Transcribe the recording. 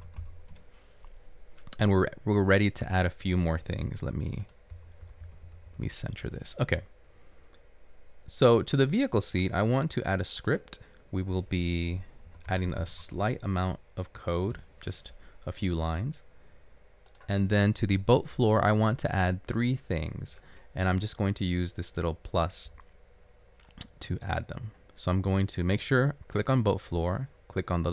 And we're ready to add a few more things. Let me center this. Okay. So to the vehicle seat, I want to add a script. We will be adding a slight amount of code, just a few lines. And then to the boat floor, I want to add 3 things. And I'm just going to use this little plus to add them. So I'm going to make sure, click on boat floor, click on the